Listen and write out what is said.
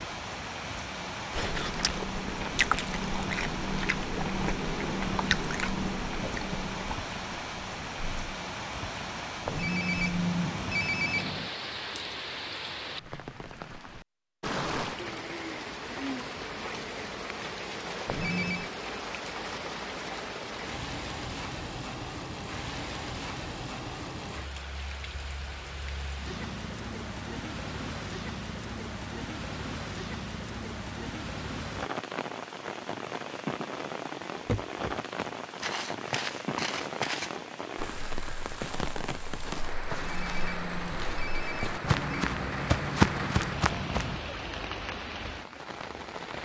(no speech)